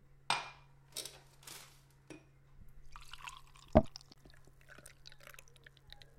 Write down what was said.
(no speech)